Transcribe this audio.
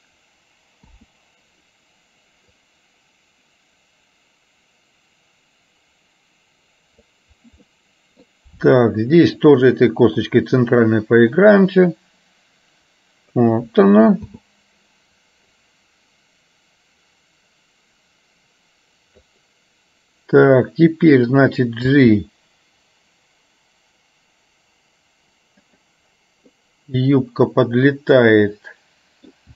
Так, здесь тоже этой косточкой центральной поиграемся. Вот она. Так, теперь, значит, G. Юбка подлетает